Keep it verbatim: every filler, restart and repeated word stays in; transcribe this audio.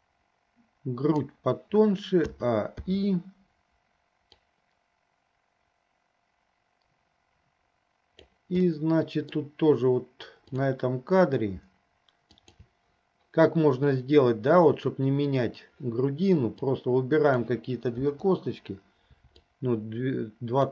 грудь потоньше, а и и значит тут тоже вот на этом кадре как можно сделать, да, вот чтобы не менять грудину, просто выбираем какие-то две косточки, ну, две, два